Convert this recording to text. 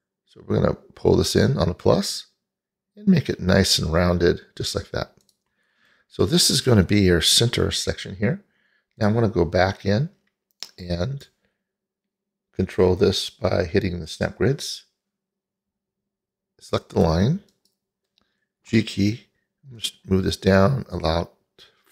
So we're going to pull this in on the plus and make it nice and rounded, just like that. So this is going to be your center section here. Now I'm going to go back in and control this by hitting the snap grids. Select the line, G key, just move this down about